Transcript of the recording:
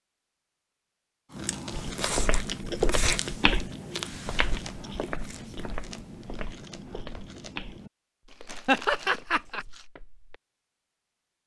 (no speech)